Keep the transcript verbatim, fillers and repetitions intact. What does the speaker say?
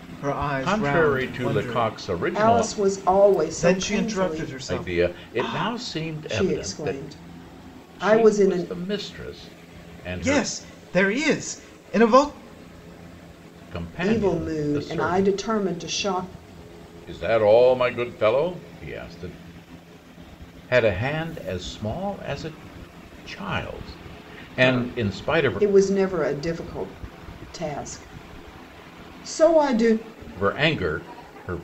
Her eyes Contrary round, to wondering. Lecoq's original Alice was always so then she interrupted herself. idea, it now seemed she evident exclaimed. that I was in was an... the mistress, and yes, there he is, in a vault. Companion, evil mood, and I determined to shock. Is that all, my good fellow? He asked it. Had a hand as small as a child's, and in spite of her, it was never a difficult task. So I do. Her anger, her